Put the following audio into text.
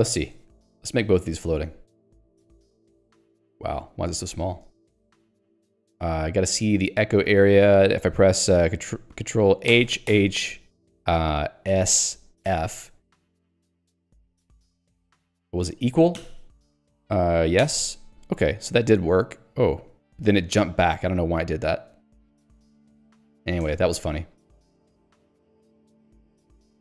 Let's see. Let's make both of these floating. Wow, why is it so small? I got to see the echo area. If I press Control H, S, F. Was it equal? Yes. Okay, so that did work. Oh, then it jumped back. I don't know why it did that. Anyway, that was funny.